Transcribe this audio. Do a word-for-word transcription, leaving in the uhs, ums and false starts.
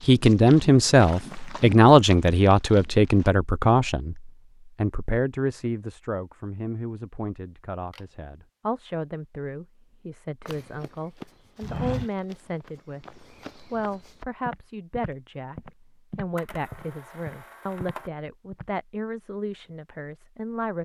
He condemned himself, acknowledging that he ought to have taken better precaution, and prepared to receive the stroke from him who was appointed to cut off his head. "I'll show them through," he said to his uncle, and the old man assented with, "Well, perhaps you'd better, Jack," and went back to his room. I looked at it with that irresolution of hers, and Lyra